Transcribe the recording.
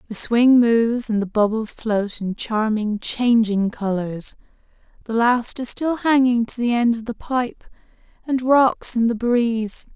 The swing moves and the bubbles float in charming, changing colours. The last is still hanging to the end of the pipe and rocks in the breeze.